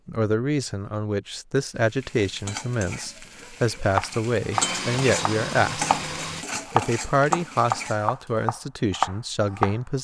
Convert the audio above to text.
or the reason on which this agitation commenced has passed away, and yet we are asked, if a party hostile to our institutions shall gain possession